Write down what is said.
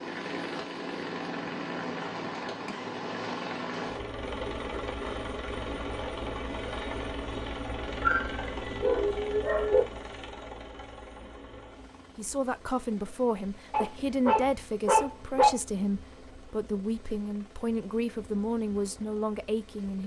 He saw that coffin before him, the hidden dead figure so precious to him, but the weeping and poignant grief of the morning was no longer aching in him.